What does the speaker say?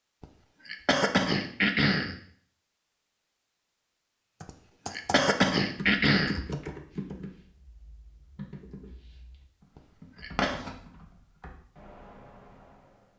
(no speech)